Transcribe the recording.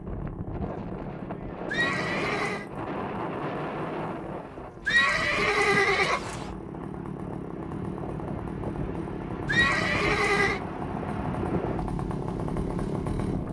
(no speech)